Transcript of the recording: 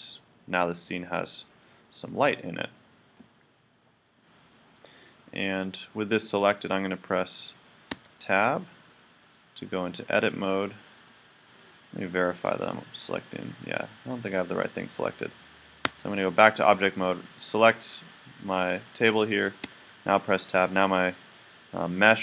now the scene has some light in it. And with this selected, I'm going to press Tab to go into edit mode. Let me verify that I'm selecting. Yeah, I don't think I have the right thing selected. So I'm going to go back to object mode, select my table here, now press Tab. Now my mesh